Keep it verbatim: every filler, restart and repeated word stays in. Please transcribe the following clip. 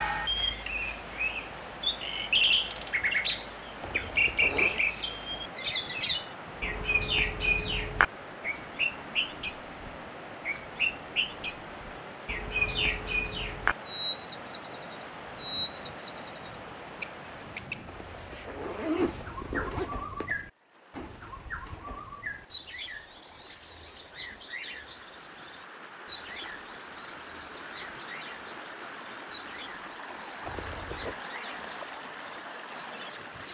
(no speech)